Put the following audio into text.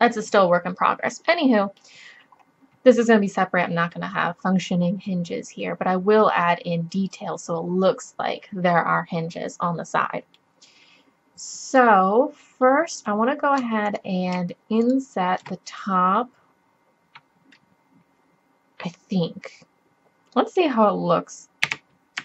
that's still a work in progress. Anywho, this is going to be separate. I'm not going to have functioning hinges here, but I will add in detail so it looks like there are hinges on the side. So first I want to go ahead and inset the top, I think. Let's see how it looks